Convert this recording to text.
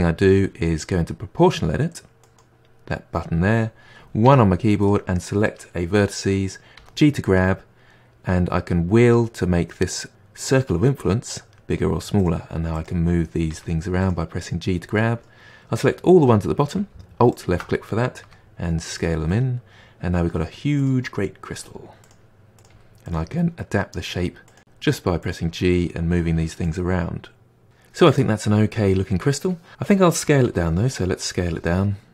I do is go into proportional edit, that button there, 1 on my keyboard, and select a vertices, G to grab, and I can wheel to make this circle of influence bigger or smaller, and now I can move these things around by pressing G to grab. I'll select all the ones at the bottom, Alt left click for that, and scale them in, and now we've got a huge great crystal. And I can adapt the shape just by pressing G and moving these things around. So I think that's an okay looking crystal. I think I'll scale it down though, so let's scale it down.